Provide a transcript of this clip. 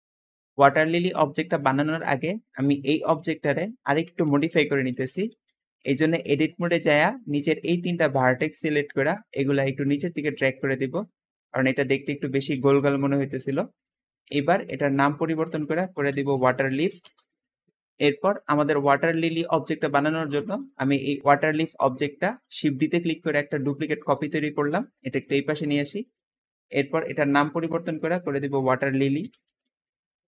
Water lily অবজেক্টটা বানানোর আগে আমি এই অবজেক্টটারে আরেকটু মডিফাই করে নিতেছি। এই জন্য এডিট মোডে যায়া নিচের এই 3টা ভার্টেক্স সিলেক্ট করা এগুলা একটু নিচের দিকে ড্র্যাগ করে দিব, কারণ এটা দেখতে একটু বেশি গোল গোল মনে হইতেছিল। এবার এটার নাম পরিবর্তন করে দিব ওয়াটার লিফ। এরপর আমাদের ওয়াটার লিলি অবজেক্টটা বানানোর জন্য আমি এই ওয়াটার লিফ অবজেক্টটা শিফট ডিতে ক্লিক করে একটা ডুপ্লিকেট কপি তৈরি করলাম। এটা একটু এই পাশে নিয়ে আসি। এরপর এটার নাম পরিবর্তন করে দিব ওয়াটার লিলি।